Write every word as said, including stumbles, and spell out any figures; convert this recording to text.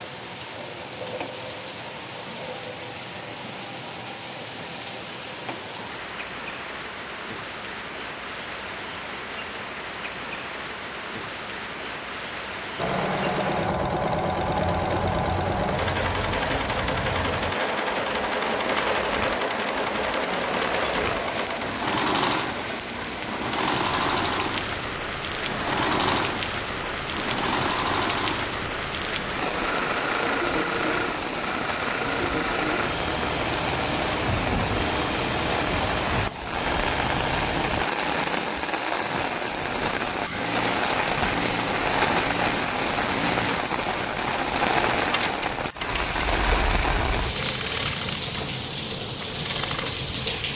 (no speech)